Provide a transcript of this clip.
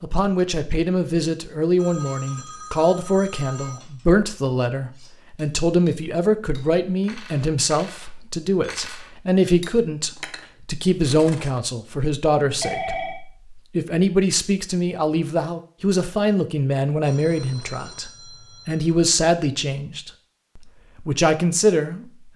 Upon which I paid him a visit early one morning, called for a candle, burnt the letter, and told him if he ever could write me and himself, to do it, and if he couldn't, to keep his own counsel for his daughter's sake. If anybody speaks to me, I'll leave the house. He was a fine-looking man when I married him, Trot, and he was sadly changed, which I consider